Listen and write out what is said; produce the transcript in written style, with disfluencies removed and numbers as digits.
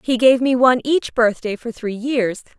He gave me one each birthday for 3 years.